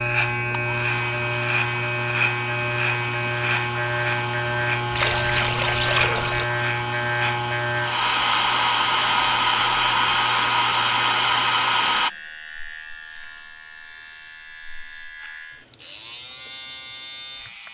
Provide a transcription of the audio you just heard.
(no speech)